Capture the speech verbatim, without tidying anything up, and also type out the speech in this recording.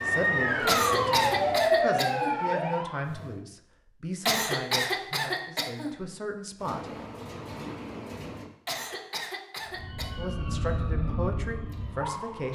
Suddenly, cousin, we have no time to lose. Be so kind as to conduct the slave to a certain spot. I was instructed in poetry, versification,